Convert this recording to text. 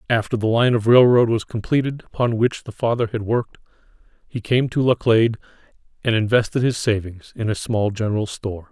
After the line of railroad was completed, upon which the father had worked, he came to Laclede and invested his savings in a small general store.